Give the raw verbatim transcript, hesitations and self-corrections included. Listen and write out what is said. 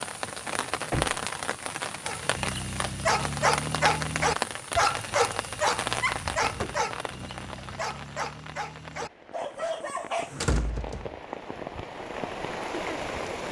(no speech)